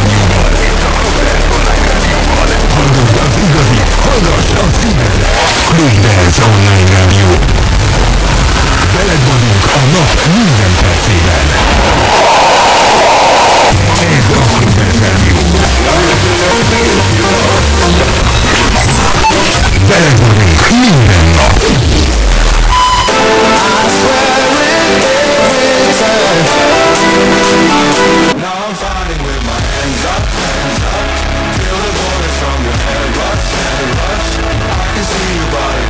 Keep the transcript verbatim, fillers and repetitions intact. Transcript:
Feel the boy from your head rush, head rush. I can see your body